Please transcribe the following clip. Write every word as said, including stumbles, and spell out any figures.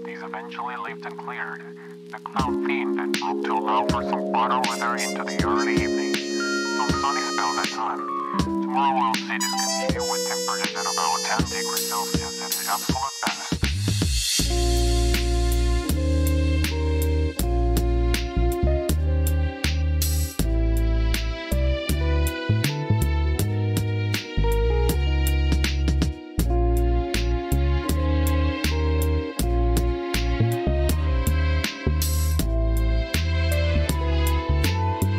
These eventually leaped and cleared. The cloud thinned and broke to allow for some auto weather into the early evening. Some sunny spell that time. Tomorrow we'll see this continue with temperatures at about ten degrees Celsius at its absolute best.